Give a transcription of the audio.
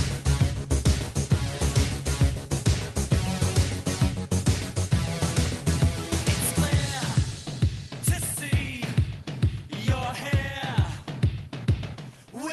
(no speech)